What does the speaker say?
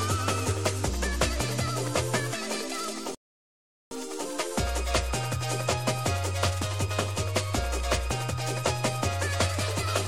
(no speech)